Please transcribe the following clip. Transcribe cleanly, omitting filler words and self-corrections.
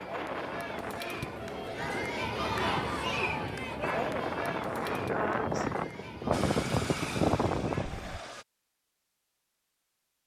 (no speech)